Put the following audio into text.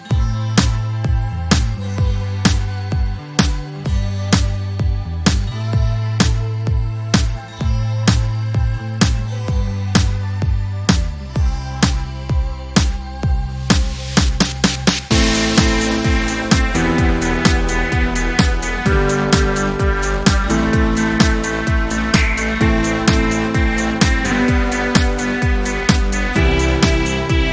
(no speech)